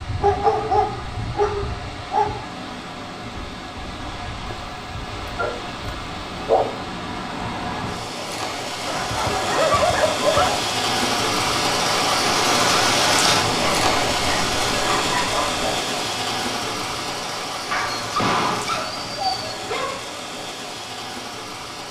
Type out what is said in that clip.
(no speech)